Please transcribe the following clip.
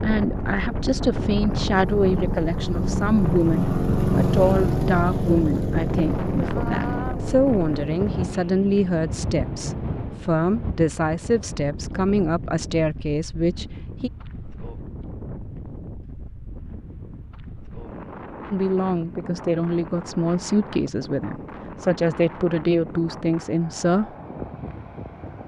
and I have just a faint, shadowy recollection of some woman, a tall, dark woman, I think, before that. So wondering, he suddenly heard steps, firm, decisive steps coming up a staircase which he be long because they'd only got small suitcases with him, such as they'd put a day or two's things in, sir.